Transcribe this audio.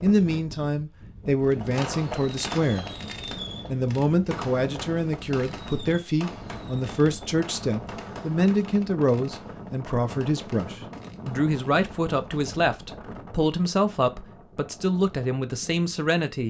In the meantime they were advancing toward the square, and the moment the coadjutor and the curate put their feet on the first church step, the mendicant arose and proffered his brush, drew his right foot up to his left, pulled himself up, but still looked at him with the same serenity